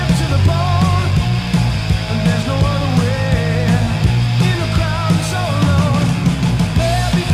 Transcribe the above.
(no speech)